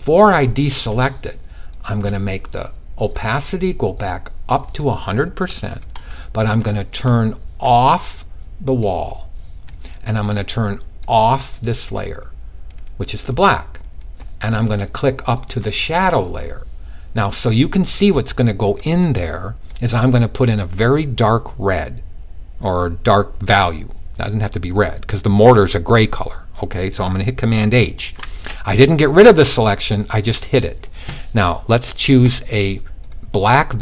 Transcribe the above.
Before I deselect it, I'm going to make the opacity go back up to 100%, but I'm going to turn off the wall, and I'm going to turn off this layer, which is the black, and I'm going to click up to the shadow layer. Now, so you can see what's going to go in there is I'm going to put in a very dark red, or dark value. That doesn't have to be red, because the mortar is a gray color. Okay, so I'm going to hit Command H. I didn't get rid of the selection, I just hit it. Now, let's choose a black